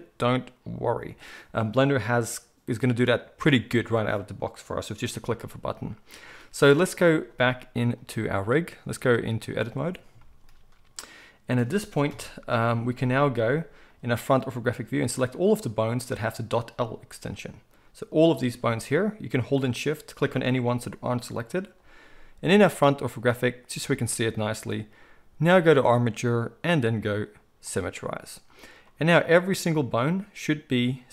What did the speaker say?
don't worry. Blender is going to do that pretty good right out of the box for us with just a click of a button. So let's go back into our rig. Let's go into edit mode. And at this point, we can now go in our front orthographic view and select all of the bones that have the .L extension. So all of these bones here, you can hold in Shift, click on any ones that aren't selected. And in our front orthographic, just so we can see it nicely, now go to Armature and then go Symmetrize. And now every single bone should be